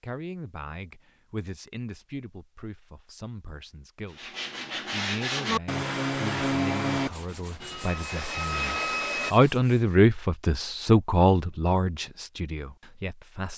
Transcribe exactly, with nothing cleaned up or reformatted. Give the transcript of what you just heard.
Carrying the bag, with its indisputable proof of some person's guilt, we made our way through the familiar corridor by the dressing room, out under the roof of the so-called large studio. Yet, fascinating